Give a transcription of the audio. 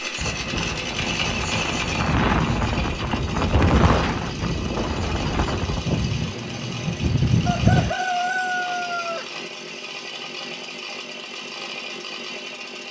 (no speech)